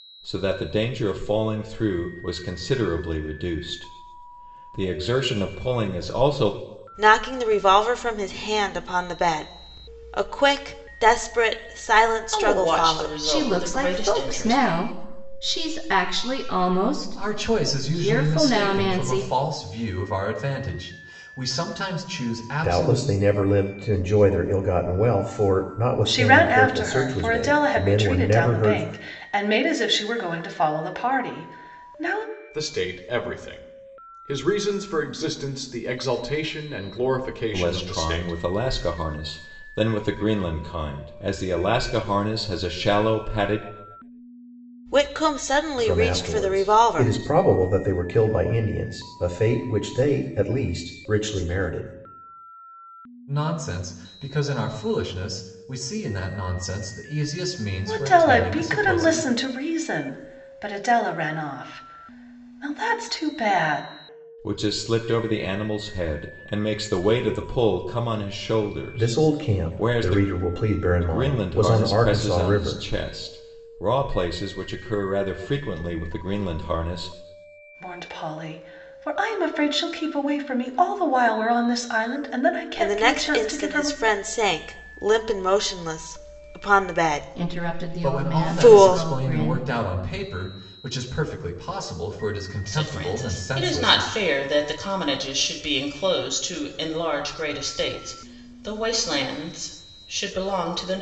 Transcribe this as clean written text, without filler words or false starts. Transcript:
so that the danger of falling through was considerably reduced. The exertion of pulling is also knocking the revolver from his hand upon the bed. A quick, desperate, silent struggle follows. She looks like folks now. She's actually almost. Our choice is usually mistaken from a false view of our advantage. We sometimes choose absolute. Doubtless they never lived to enjoy their ill-gotten wealth, for notwithstanding she ran after her, for Adela had retreated down the bank and made as if she were going to follow the party. Now the state, everything. His reasons for existence, the exaltation and glorification of the state. With Alaska harness than with the Greenland kind, as the Alaska harness has a shallow, padded. Whitcomb suddenly reached for the revolver. It is probable that they were killed by Indians, a fate which they, at least, richly merited. Nonsense, because in our foolishness, we see in that nonsense the easiest means for Adela, be good and listen to reason. But Adela ran off. Now that's too bad. Which has slipped over the animal's head and makes the weight of the pull come on his shoulders. This old camp, whereas the reader will please bear in mind, was on the Arkansas River. Chest. Raw places which occur rather frequently with the Greenland harness, mourned Polly, for I am afraid she'll keep away from me all the while we're on this island, and then I can't. And the next instant his friend sank, limp and motionless, upon the bed. Interrupted the old man. Fool! Explained and worked out on paper, which is perfectly possible, for it is contemptible and senseless. It is not fair that the commonages should be enclosed to enlarge great estates. The wastelands should belong to the